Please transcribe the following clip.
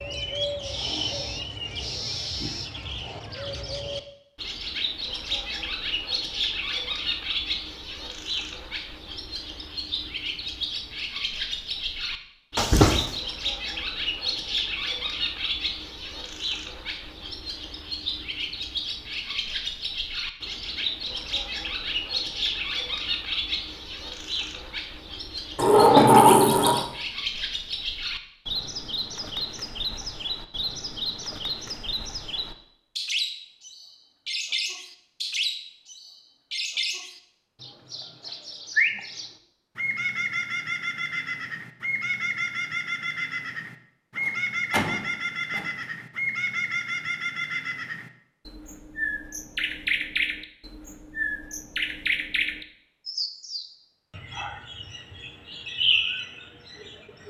(no speech)